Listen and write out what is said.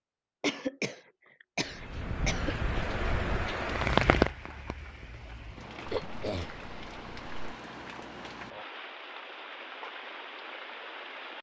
(no speech)